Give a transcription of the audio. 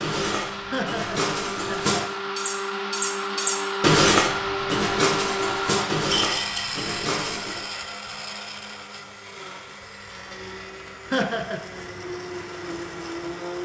(no speech)